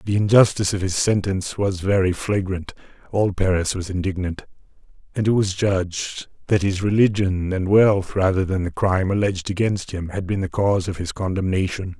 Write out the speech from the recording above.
The injustice of his sentence was very flagrant. All Paris was indignant, and it was judged that his religion and wealth, rather than the crime alleged against him, had been the cause of his condemnation.